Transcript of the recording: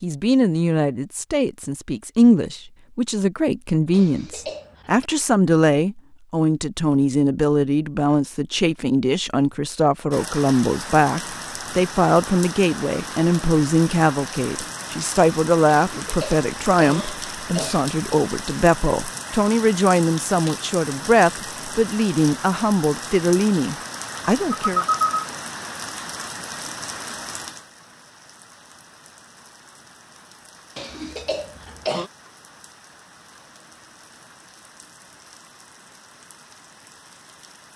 He's been in the United States and speaks English, which is a great convenience. After some delay, owing to Tony's inability to balance the chafing dish on Cristoforo Colombo's back, they filed from the gateway, an imposing cavalcade. She stifled a laugh of prophetic triumph and sauntered over to Beppo. Tony rejoined them somewhat short of breath, but leading a humbled Fidolini. I don't care.